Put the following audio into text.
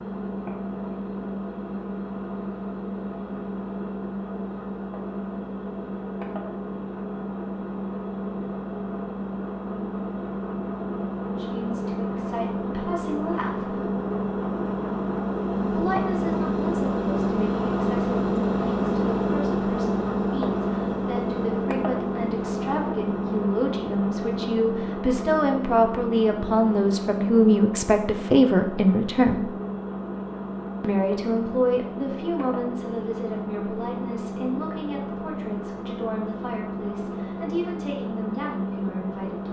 Change to excited passing laugh. Politeness is not less opposed to making excessive complaints to the first person on means than to the frequent and extravagant eulogiums which you bestow improperly upon those from whom you expect a favor in return. Merry to employ the few moments of a visit of mere politeness in looking at the portraits which adorn the fireplace, and even taking them down if you are invited to